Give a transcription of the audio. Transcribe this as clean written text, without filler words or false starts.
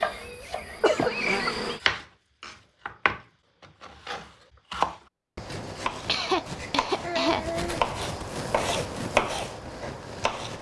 (no speech)